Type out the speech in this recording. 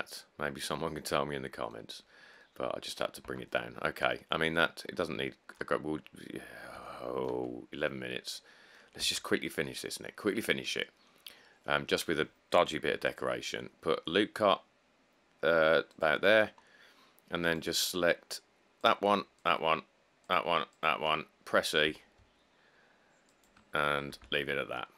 that? Maybe someone can tell me in the comments. But I just had to bring it down. Okay, I mean that it doesn't need. 11 minutes. Let's just quickly finish this, Nick. Quickly finish it. Just with a dodgy bit of decoration. Put loot cart about there, and then just select that one, that one, that one, that one. Press E, and leave it at that.